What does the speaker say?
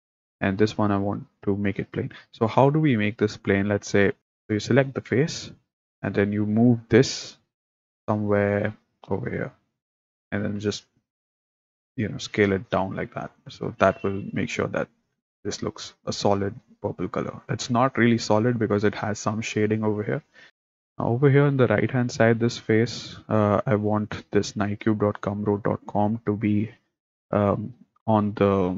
and this one I want to make it plain. So how do we make this plain? Let's say you select the face and then you move this somewhere over here, and then just scale it down like that. So that will make sure that this looks a solid purple color. It's not really solid because it has some shading over here. Now over here on the right hand side, this face, I want this nightcube.gumroad.com to be on the